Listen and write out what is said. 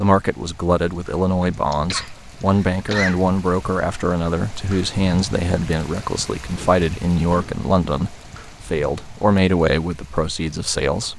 The market was glutted with Illinois bonds, one banker and one broker after another, to whose hands they had been recklessly confided in New York and London, failed, or made away with the proceeds of sales.